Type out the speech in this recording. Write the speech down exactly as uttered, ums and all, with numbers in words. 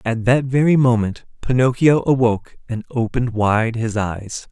At that very moment, Pinocchio awoke and opened wide his eyes.